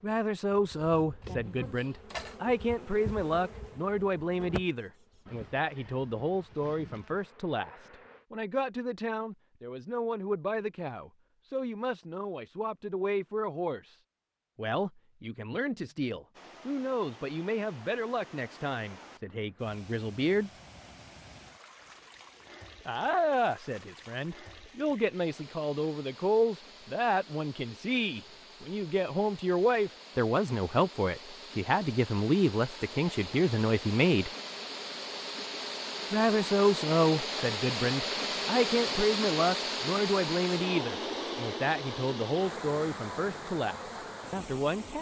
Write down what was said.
"Rather so," said Gudbrand. "I can't praise my luck, nor do I blame it either." And with that he told the whole story from first to last. "When I got to the town, there was no one who would buy the cow, so you must know I swapped it away for a horse." "Well, you can learn to steal. Who knows but you may have better luck next time," said Hacon Grizzlebeard. "Ah," said his friend, "you'll get nicely called over the coals, that one can see. When you get home to your wife..." There was no help for it. She had to give him leave lest the king should hear the noise he made. "Rather so," said Gudbrand. "I can't praise my luck, nor do I blame it either." And with that he told the whole story from first to last. After one